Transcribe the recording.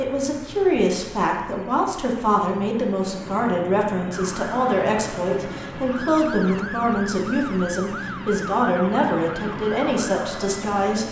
It was a curious fact that whilst her father made the most guarded references to all their exploits and clothed them with garments of euphemism, his daughter never attempted any such disguise.